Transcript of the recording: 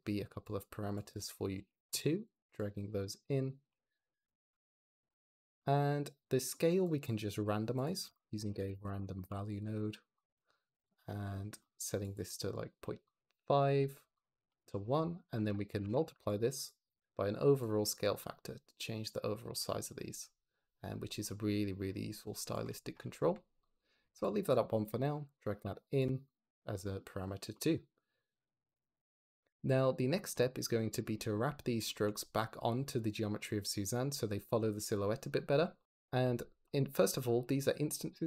be a couple of parameters for you too, dragging those in. And the scale we can just randomize using a random value node and setting this to like 0.5 to 1, and then we can multiply this by an overall scale factor to change the overall size of these, which is a really, really useful stylistic control. So I'll leave that at 1 for now, drag that in as a parameter too. Now the next step is going to be to wrap these strokes back onto the geometry of Suzanne so they follow the silhouette a bit better. And first of all, these are instances